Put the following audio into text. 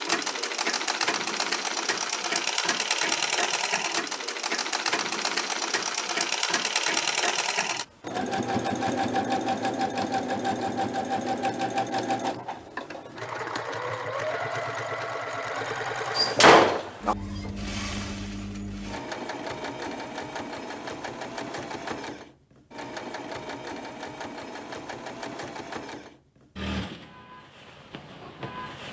(no speech)